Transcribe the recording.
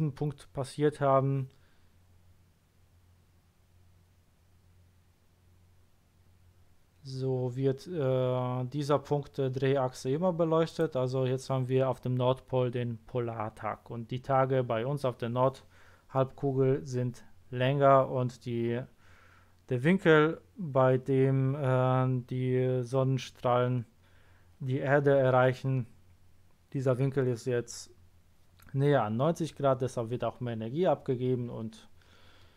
Punkt passiert haben. So wird dieser Punkt der Drehachse immer beleuchtet. Also jetzt haben wir auf dem Nordpol den Polartag. Und die Tage bei uns auf der Nordhalbkugel sind länger und der Winkel, bei dem die Sonnenstrahlen die Erde erreichen, dieser Winkel ist jetzt näher an 90 Grad, deshalb wird auch mehr Energie abgegeben und